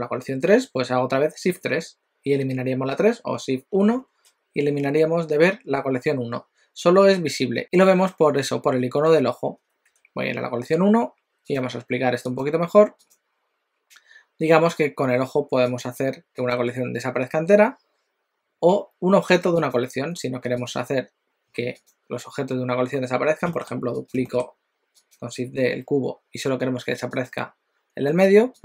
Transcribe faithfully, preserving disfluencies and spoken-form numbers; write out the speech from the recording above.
la colección tres, pues hago otra vez Shift tres y eliminaríamos la tres, o Shift uno y eliminaríamos de ver la colección uno. Solo es visible y lo vemos por eso, por el icono del ojo. Voy a ir a la colección uno y vamos a explicar esto un poquito mejor. Digamos que con el ojo podemos hacer que una colección desaparezca entera o un objeto de una colección. Si no queremos hacer que los objetos de una colección desaparezcan, por ejemplo, duplico con Shift D el cubo y solo queremos que desaparezca el del medio,